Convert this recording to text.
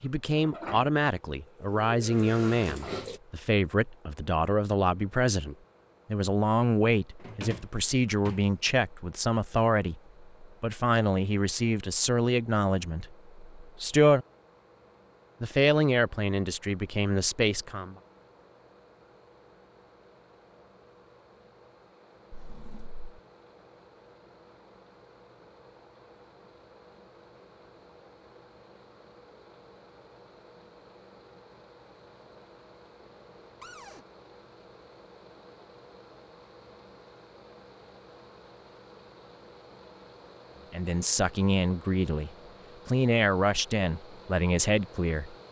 he became automatically a rising young man, the favorite of the daughter of the lobby president. There was a long wait, as if the procedure were being checked with some authority. But finally he received a surly acknowledgement. "Stewart." The failing airplane industry became the space combine. And then sucking in greedily. Clean air rushed in, letting his head clear.